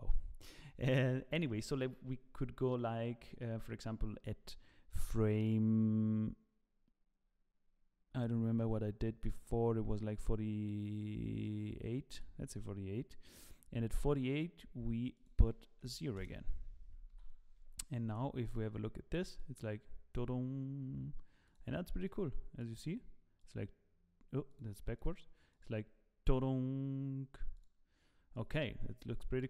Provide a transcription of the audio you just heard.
Anyway, so we could go like, for example, at frame, I don't remember what I did before, it was like 48, let's say 48. And at 48, we put 0 again. And now if we have a look at this, it's like, and that's pretty cool. As you see, it's like, oh, that's backwards. It's like, okay, it looks pretty